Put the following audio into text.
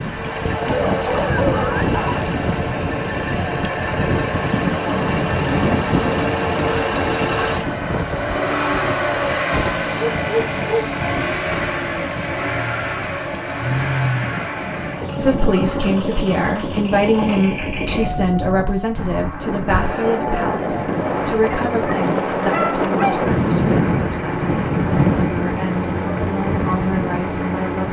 The police came to Pierre, inviting him to send a representative to the Bastide Palace to recover things that were to be returned to the emperors that day. And were alone all my life, and my love